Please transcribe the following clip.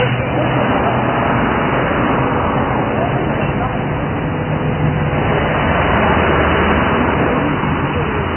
(no speech)